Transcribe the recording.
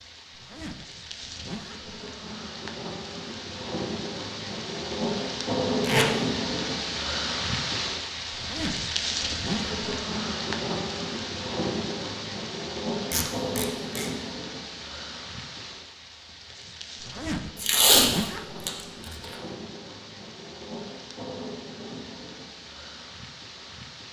(no speech)